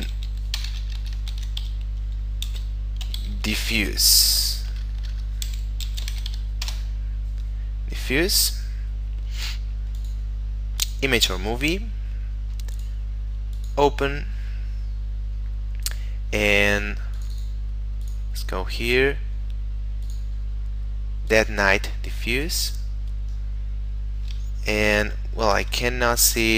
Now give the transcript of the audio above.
diffuse. Image or movie, open, and let's go here, Dead Night diffuse, and well, I cannot see